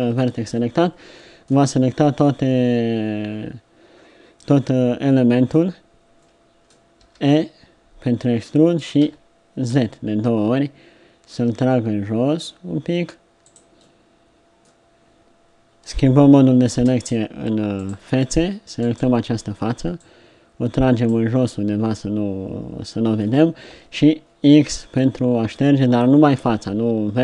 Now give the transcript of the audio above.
vertex selectat, va selecta tot elementul E pentru extrud și Z de 2 ori, să-l trag în jos un pic. Schimbăm modul de selecție în fețe, selectăm această față, o tragem în jos undeva să nu o vedem și X pentru a șterge, dar numai fața, nu